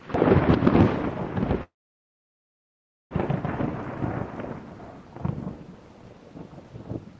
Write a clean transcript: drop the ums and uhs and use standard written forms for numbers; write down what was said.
(no speech)